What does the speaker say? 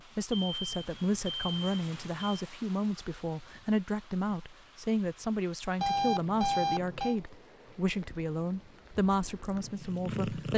Mr. Morpher said that Mliss had come running into the house a few moments before and had dragged him out, saying that somebody was trying to kill the master at the Arcade. Wishing to be alone, the master promised Mr. Morpher that